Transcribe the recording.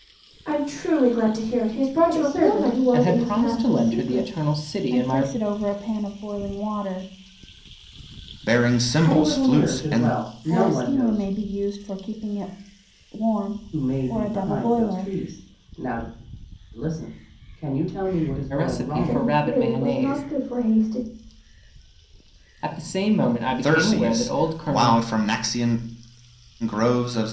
I'm truly glad to hear it. He's brought you a servant and had promised to lend her the eternal city in my... I placed it over a pan of boiling water. Bearing cymbals, flutes, and... Well, no one knows. May be used for keeping it warm, or a double boiler. Now, listen. Can you tell me what is a recipe for rabbit mayonnaise? At the same moment, I became aware that old Colonel... Wild from Maxian groves of